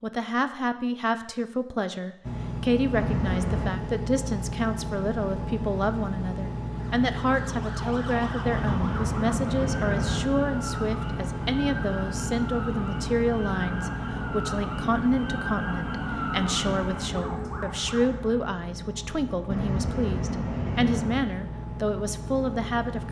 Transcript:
With a half-happy, half-tearful pleasure, Katie recognized the fact that distance counts for little if people love one another, and that hearts have a telegraph of their own whose messages are as sure and swift as any of those sent over the material lines which link continent to continent and shore with shore, of shrewd blue eyes which twinkled when he was pleased, and his manner, though it was full of the habit of